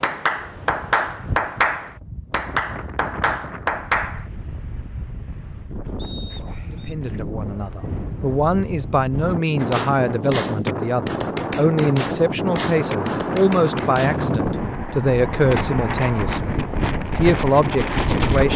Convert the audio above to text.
Independent of one another. The one is by no means a higher development of the other. Only in exceptional cases, almost by accident, do they occur simultaneously. Fearful objects and situations